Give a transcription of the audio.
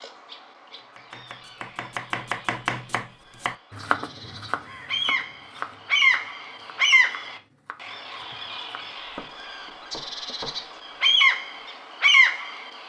(no speech)